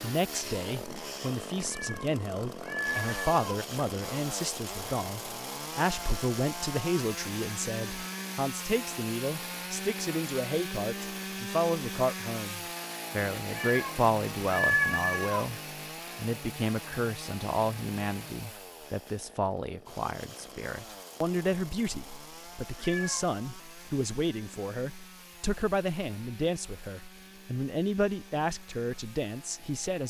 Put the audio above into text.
The next day, when the feast was again held, and her father, mother, and sisters were gone, Ashputtel went to the hazel tree and said, Hans takes the needle, sticks it into a hay cart, and follows the cart home. Verily, a great folly dwelleth in our will, and it became a curse unto all humanity that this folly acquired spirit. Wondered at her beauty, but the king's son, who was waiting for her, took her by the hand and danced with her. And when anybody asked her to dance, he said as